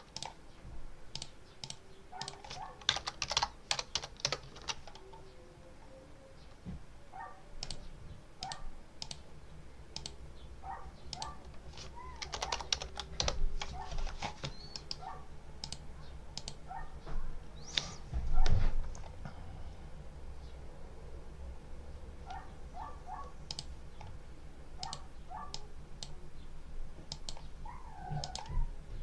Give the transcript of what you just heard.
(no speech)